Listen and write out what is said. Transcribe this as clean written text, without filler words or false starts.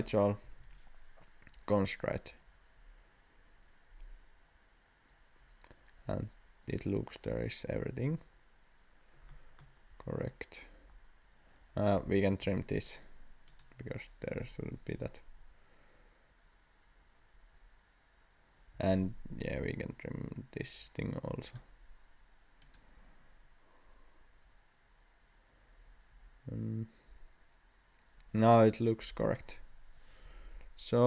Nigel. Gone straight. And it looks there is everything correct. We can trim this because there shouldn't be that. And yeah, we can trim this thing also. Now it looks correct. So